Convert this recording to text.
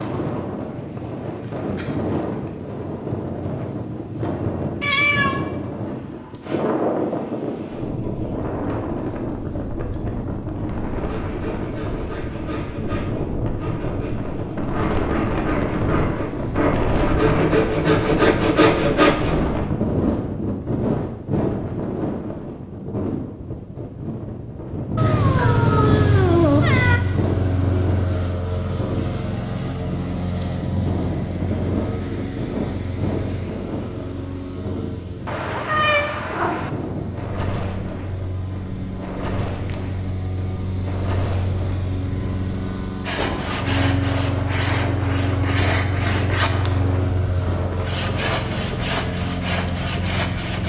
(no speech)